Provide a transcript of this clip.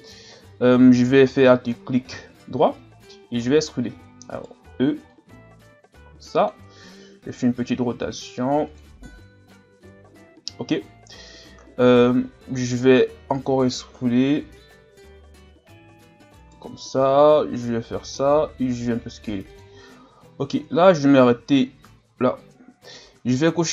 Je vais faire du clic droit et je vais scroller. Alors E, ça, je fais une petite rotation. Ok. Je vais encore scroller comme ça. Je vais faire ça et je vais un peu scaler. Ok, là je vais m'arrêter là. Je vais cocher